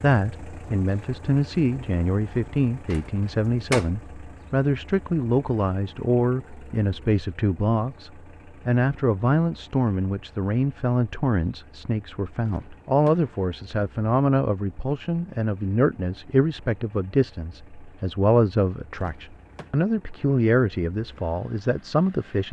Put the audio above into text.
that, in Memphis, Tennessee, January 15, 1877, rather strictly localized or in a space of 2 blocks, and after a violent storm in which the rain fell in torrents, snakes were found. All other forces have phenomena of repulsion and of inertness irrespective of distance, as well as of attraction. Another peculiarity of this fall is that some of the fish